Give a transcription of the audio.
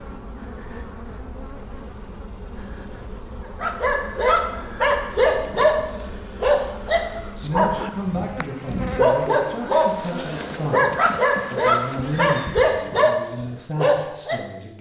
Come back to the phone. Just touch the start.